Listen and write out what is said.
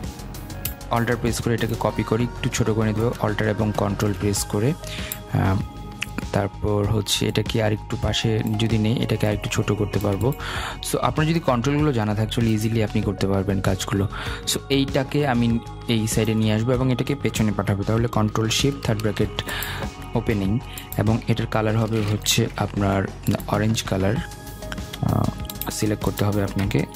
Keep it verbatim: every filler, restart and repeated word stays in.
Alter press করে এটাকে copy করি, একটু ছোটো করে দেবো, অল্টার এবং কন্ট্রোল প্রেস করে। তারপর হচ্ছে এটাকে আর একটু পাশে যদি নেই এটাকে আর একটু ছোটো করতে পারবো। সো আপনার যদি কন্ট্রোলগুলো জানা থাকে চলে ইজিলি আপনি করতে পারবেন কাজগুলো। সো এইটাকে আমি এই সাইডে নিয়ে আসবো এবং এটাকে পেছনে পাঠাবো। তাহলে control shift third bracket opening, এবং এটার কালার হবে হচ্ছে আপনার অরেঞ্জ কালার। সিলেক্ট করতে হবে আপনাকে,